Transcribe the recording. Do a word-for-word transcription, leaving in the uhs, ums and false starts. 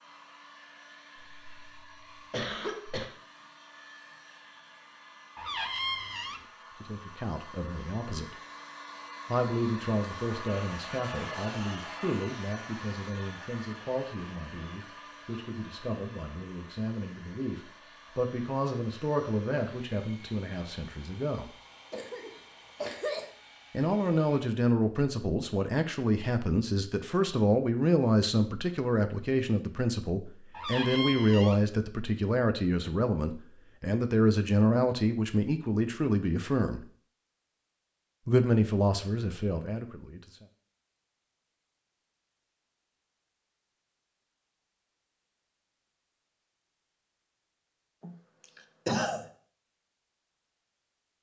To take account of the opposite. I believe he tries the first out on the scaffold. I believe truly, not because of any intrinsic quality of my belief, which could be discovered by merely examining the belief, but because of an historical event which happened two and a half centuries ago. In all our knowledge of general principles, what actually happens is that first of all we realize some particular application of the principle, and then we realize that the particularity is irrelevant, and that there is a generality which may equally truly be affirmed. A good many philosophers have failed adequately to say.